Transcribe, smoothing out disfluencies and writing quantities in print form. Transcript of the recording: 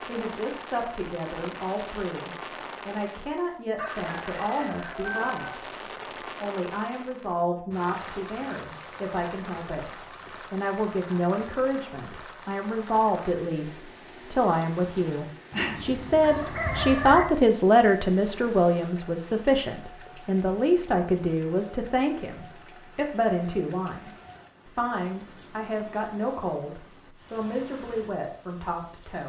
They had just supped together, all three, and I cannot yet think that all must be right. Only I am resolved not to marry, if I can help it, and I will give no encouragement, I am resolved at least, till I am with you." She said she thought that his letter to Mr. Williams was sufficient, and the least I could do was to thank him, if but in 2 lines. Find I have got no cold, though miserably wet from top to toe.